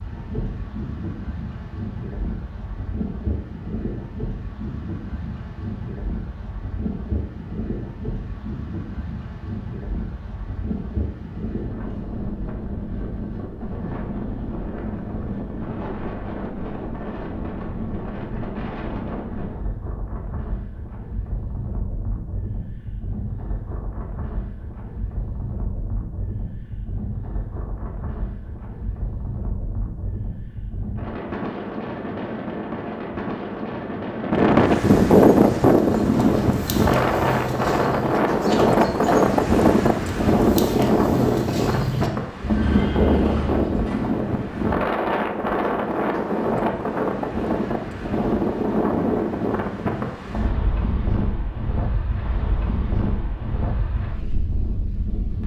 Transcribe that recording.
(no speech)